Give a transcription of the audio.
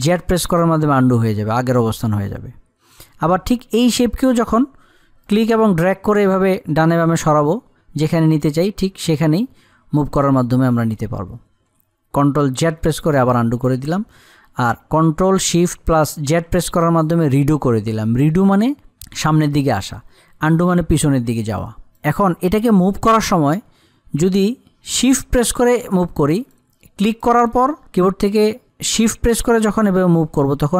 Z press করার মাধ্যমে undo হয়ে যাবে, আগের অবস্থান হয়ে যাবে। আবার ঠিক এই শেপকেও যখন ক্লিক এবং ড্র্যাগ করে এভাবে ডানে বামে সরাবো, যেখানে নিতে চাই ঠিক সেখানেই মুভ করার মাধ্যমে আমরা নিতে পারবো। কন্ট্রোল জেড প্রেস করে আবার আন্ডু করে দিলাম, আর control shift plus Z press করার মাধ্যমে রিডু করে দিলাম। রিডু মানে সামনের দিকে আসা, আন্ডু মানে পিছনের দিকে যাওয়া। এখন এটাকে মুভ করার সময় যদি শিফট প্রেস করে মুভ করি, ক্লিক করার পর কিবোর্ড থেকে শিফট প্রেস করে যখন এভাবে মুভ করব তখন